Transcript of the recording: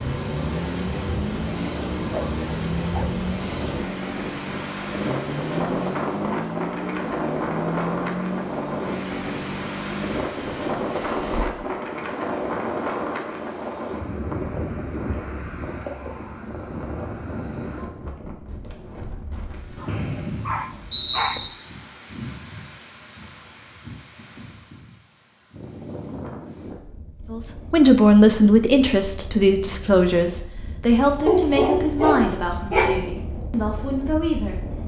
Winterbourne listened with interest to these disclosures. They helped him to make up his mind about Miss Daisy. Ralph wouldn't go either.